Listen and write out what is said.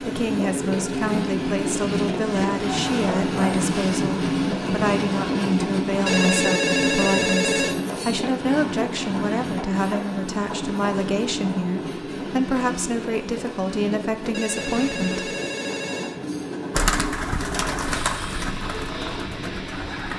The king has most kindly placed a little villa at Ischia at my disposal, but I do not mean to avail myself of the politeness. I should have no objection whatever to having him attached to my legation here, and perhaps no great difficulty in effecting his appointment.